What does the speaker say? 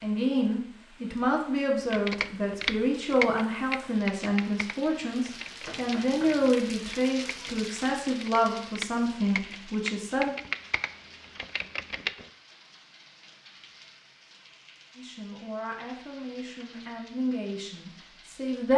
Again, it must be observed that spiritual unhealthiness and misfortunes can generally be traced to excessive love for something which is subject or affirmation and negation, save that